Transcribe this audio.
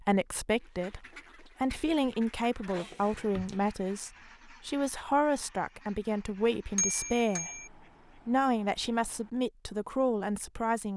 unexpected, and feeling incapable of altering matters, she was horror-struck and began to weep in despair, knowing that she must submit to the cruel and surprising